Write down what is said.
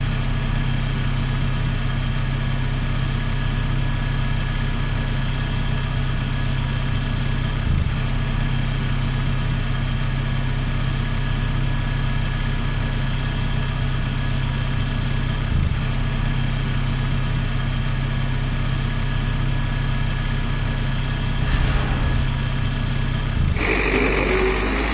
(no speech)